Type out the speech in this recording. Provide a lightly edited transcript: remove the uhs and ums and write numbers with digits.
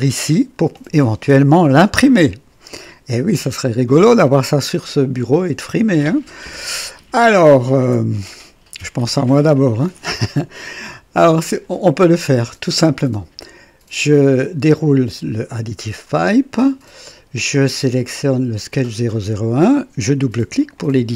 ici pour éventuellement l'imprimer. Et oui, ça serait rigolo d'avoir ça sur ce bureau et de frimer. Hein. Alors, je pense à moi d'abord. Hein. Alors, on peut le faire tout simplement. Je déroule le Additive Pipe, je sélectionne le sketch 001, je double-clique pour l'éditer.